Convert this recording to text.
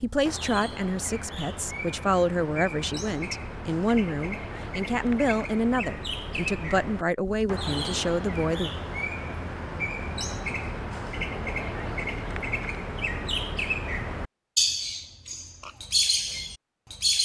He placed Trot and her 6 pets, which followed her wherever she went, in one room, and Cap'n Bill in another, and took Button-Bright away with him to show the boy the way.